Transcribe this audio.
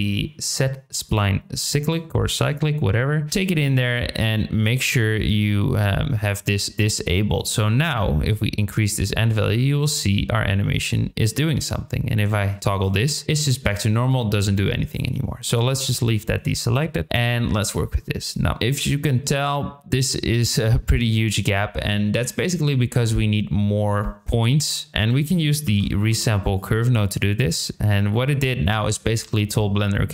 the set spline cyclic or cyclic, whatever. Take it in there and make sure you have this disabled. So now if we increase this end value, you will see our animation is doing something. And if I toggle this, it's just back to normal, doesn't do anything anymore. So let's just leave that deselected and let's work with this. Now, if you can tell, this is a pretty huge gap, and that's basically because we need more points, and we can use the resample curve node to do this. And what it did now is basically told Blender,